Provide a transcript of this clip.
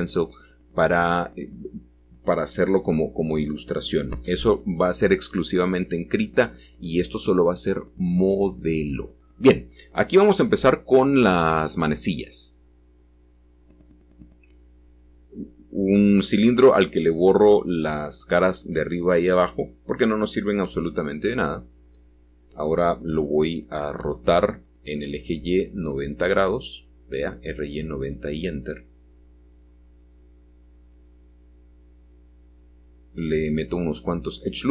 para hacerlo como ilustración. Eso va a ser exclusivamente en Krita y esto solo va a ser modelo. Bien, aquí vamos a empezar con las manecillas. Un cilindro al que le borro las caras de arriba y abajo porque no nos sirven absolutamente de nada. Ahora lo voy a rotar en el eje Y 90 grados. Vea, RY 90 y Enter. Le meto unos cuantos edge loops.